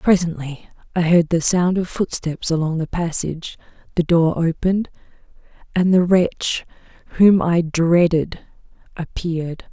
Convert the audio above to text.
Presently, I heard the sound of footsteps along the passage, the door opened, and the wretch, whom I dreaded, appeared.